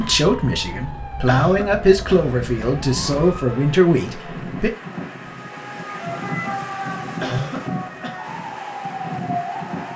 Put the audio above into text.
Choate, Michigan, plowing up his clover field to sow for winter wheat,